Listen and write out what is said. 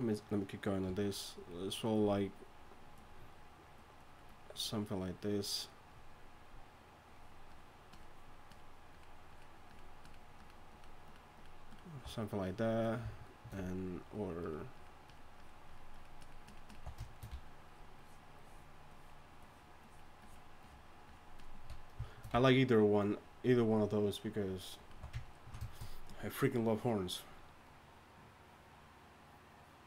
let me keep going on this. It's all like something like this. Something like that, and or I like either one of those because I freaking love horns.